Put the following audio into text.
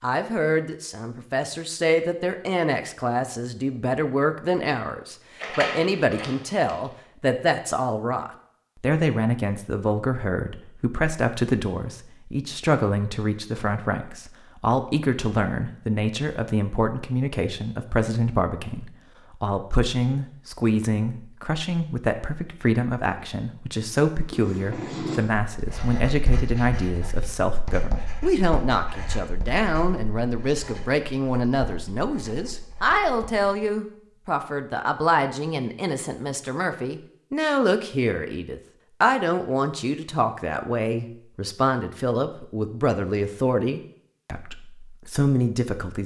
I've heard that some professors say that their annex classes do better work than ours, but anybody can tell that that's all rot. There they ran against the vulgar herd, who pressed up to the doors, each struggling to reach the front ranks, all eager to learn the nature of the important communication of President Barbicane, all pushing, squeezing, crushing with that perfect freedom of action which is so peculiar to the masses when educated in ideas of self-government. We don't knock each other down and run the risk of breaking one another's noses. I'll tell you, proffered the obliging and innocent Mr. Murphy. Now look here, Edith. I don't want you to talk that way, responded Philip with brotherly authority. So many difficulties